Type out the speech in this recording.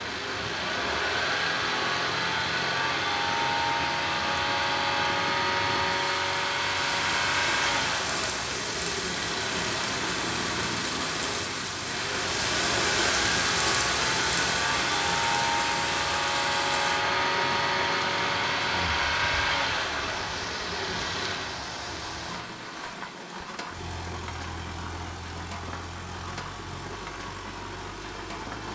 (no speech)